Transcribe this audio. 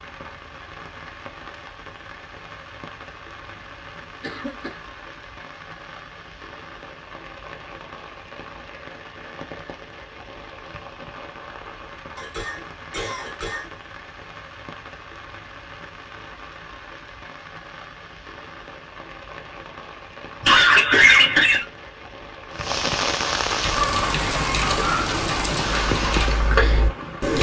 (no speech)